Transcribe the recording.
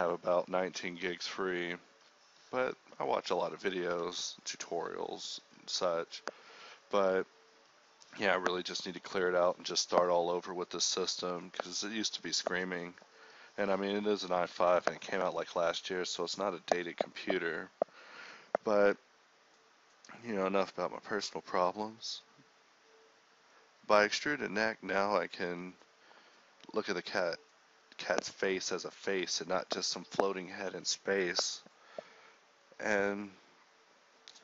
have about 19 gigs free, but I watch a lot of videos, tutorials, and such. But yeah, I really just need to clear it out and just start all over with this system, because it used to be screaming. And I mean, it is an i5 and it came out like last year, so it's not a dated computer. But, you know, enough about my personal problems. By extruded neck, now I can look at the cat's face as a face and not just some floating head in space. And